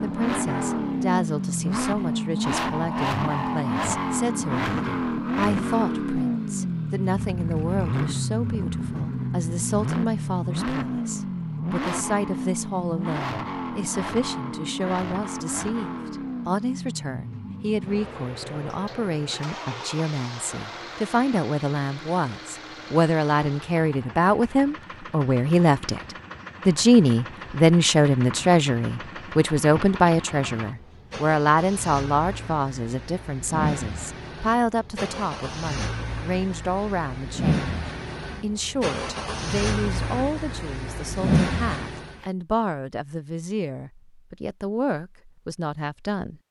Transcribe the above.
The princess, dazzled to see so much riches collected in one place, said to her lady, "I thought, Prince, that nothing in the world was so beautiful as the Sultan my father's palace, but the sight of this hall alone is sufficient to show I was deceived." On his return, he had recourse to an operation of geomancy to find out where the lamp was, whether Aladdin carried it about with him or where he left it. The genie then showed him the treasury, which was opened by a treasurer, where Aladdin saw large vases of different sizes, piled up to the top with money, ranged all round the chamber. In short, they used all the jewels the Sultan had and borrowed of the vizier, but yet the work was not half done.